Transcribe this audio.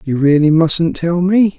You really mustn't tell me?